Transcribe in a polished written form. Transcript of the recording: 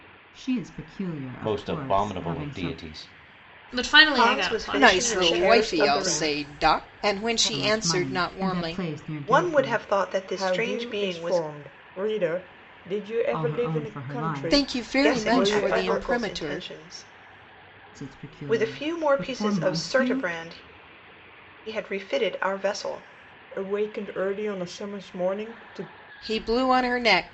She is peculiar, most abominable of deities. But finally I got nice little wifey, I'll say, Doc. And when she answered not warmly, one would have thought that this strange being was... Reader, did you ever live in a country? Thank you very much for the imprimatur. With a few more pieces of Surturbrand, he had refitted our vessel. Awakened early on a summer's morning to... He blew on her neck.